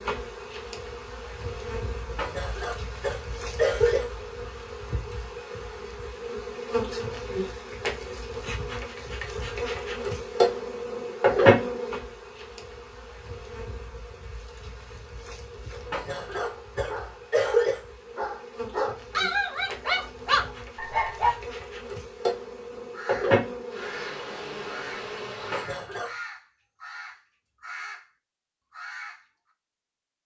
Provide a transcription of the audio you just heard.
(no speech)